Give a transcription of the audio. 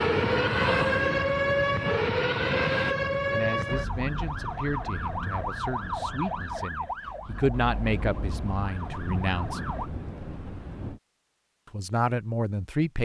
And as this vengeance appeared to him to have a certain sweetness in it, he could not make up his mind to renounce it. It was not at more than 3 paces